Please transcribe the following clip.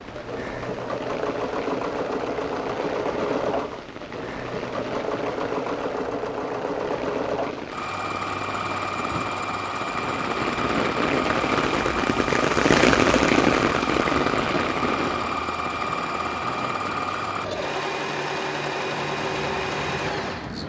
(no speech)